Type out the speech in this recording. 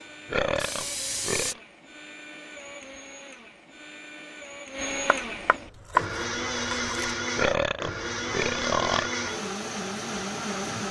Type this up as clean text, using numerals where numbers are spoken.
(no speech)